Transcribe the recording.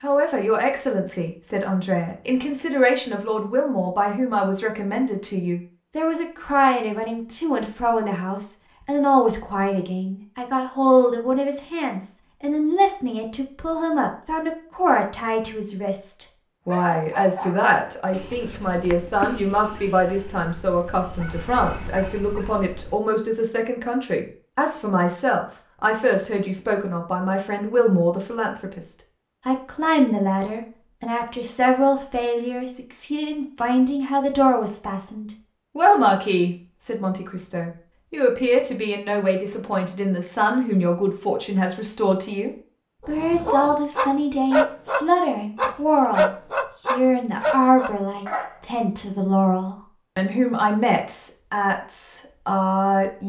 "However, your Excellency," said Andrea, "in consideration of Lord Wilmore, by whom I was recommended to you—" There was a cry and a running to and fro in the house, and then all was quiet again. I got hold of one of his hands, and in lifting it to pull him up, found a cord tied to his wrist. "Why, as to that, I think, my dear son, you must be by this time so accustomed to France as to look upon it almost as a second country. As for myself, I first heard you spoken of by my friend Wilmore, the philanthropist." I climbed the ladder, and after several failures succeeded in finding how the door was fastened. "Well, Marquis," said Monte Cristo, "you appear to be in no way disappointed in the son whom your good fortune has restored to you." Birds all this sunny day flutter and quarrel here in the arbor like tent of the laurel. "And whom I met at